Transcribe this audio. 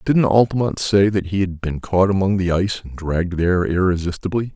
Didn't Altamont say that he had been caught among the ice and dragged there irresistibly?